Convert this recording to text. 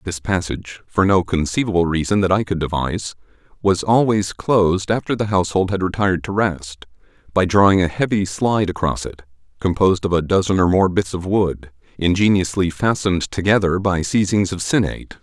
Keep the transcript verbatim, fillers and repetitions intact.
This passage, for no conceivable reason that I could devise, was always closed after the household had retired to rest, by drawing a heavy slide across it, composed of a dozen or more bits of wood, ingeniously fastened together by seizings of sinnate,